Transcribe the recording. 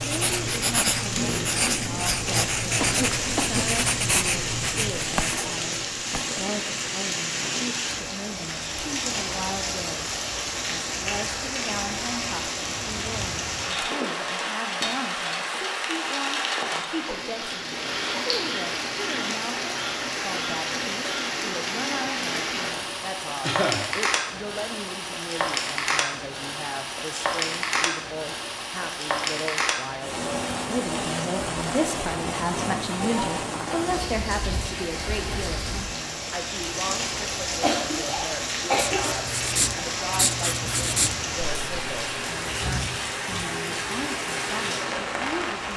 You'll let me leave the music sometimes as you have this spring, beautiful, happy, little, wild. Maybe you can vote on this part of the house much in winter, unless there happens to be a great deal of company. I do long for something of your hair, and the dog likes to wear a circle.